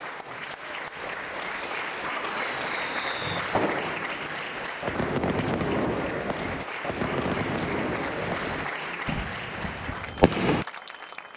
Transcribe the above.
(no speech)